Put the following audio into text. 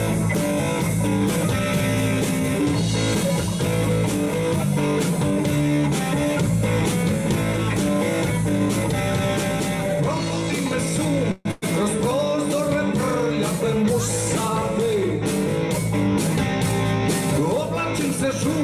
(no speech)